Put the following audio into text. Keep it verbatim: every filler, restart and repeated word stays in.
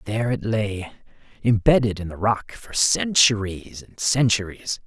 There it lay, embedded in the rock for centuries and centuries.